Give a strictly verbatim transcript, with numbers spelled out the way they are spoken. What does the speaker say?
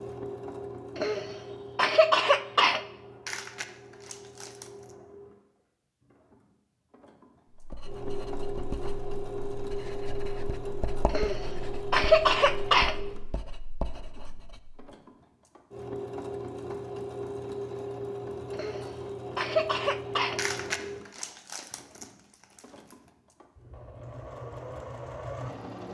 (no speech)